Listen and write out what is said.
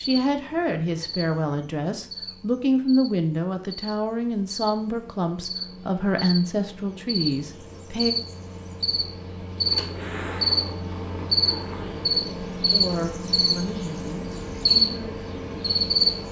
She had heard his farewell address, looking from the window at the towering and sombre clumps of her ancestral trees. Or one day he heard